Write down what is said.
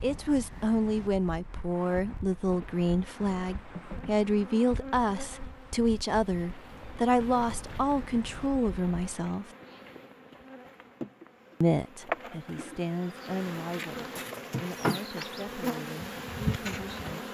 It was only when my poor little green flag had revealed us to each other that I lost all control over myself. Admit that he stands unrivaled in the art of separating a few conditions